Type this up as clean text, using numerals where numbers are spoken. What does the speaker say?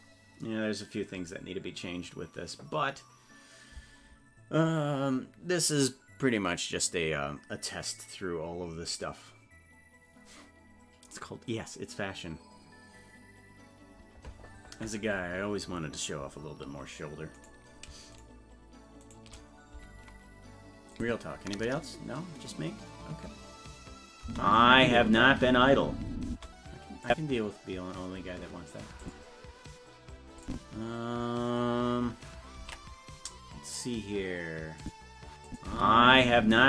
Yeah, there's a few things that need to be changed with this, but this is pretty much just a test through all of this stuff. It's called, yes, it's fashion. As a guy, I always wanted to show off a little bit more shoulder. Real talk. Anybody else? No? Just me? Okay. I have not been idle. I can deal with being the only guy that wants that. Let's see here. I have not